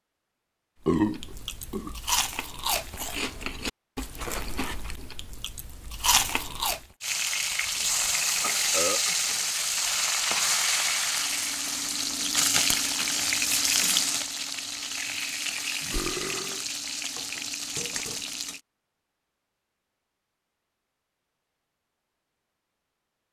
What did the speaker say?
(no speech)